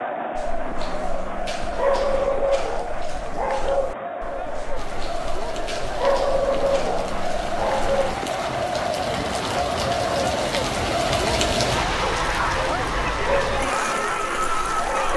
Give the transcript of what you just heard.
(no speech)